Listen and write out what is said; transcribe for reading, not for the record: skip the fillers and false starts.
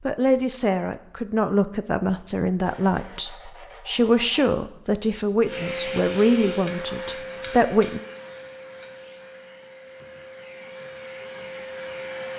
But Lady Sarah could not look at the matter in that light. She was sure that if a witness were really wanted, that witness